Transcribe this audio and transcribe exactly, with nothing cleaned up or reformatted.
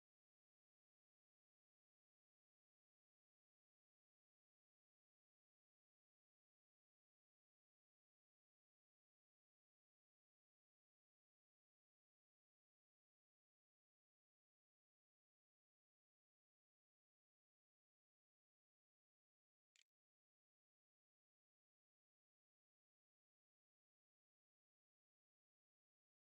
(no speech)